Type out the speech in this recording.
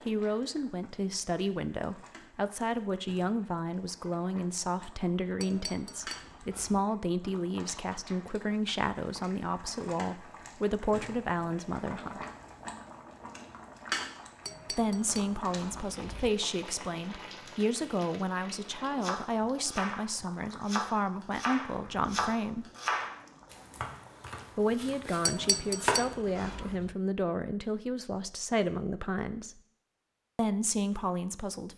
He rose and went to his study window, outside of which a young vine was glowing in soft, tender green tints, its small, dainty leaves casting quivering shadows on the opposite wall where the portrait of Alan's mother hung. Then, seeing Pauline's puzzled face, she explained, "Years ago, when I was a child, I always spent my summers on the farm with my uncle, John Frame." But when he had gone, she peered stealthily after him from the door until he was lost to sight among the pines. Then, seeing Pauline's puzzled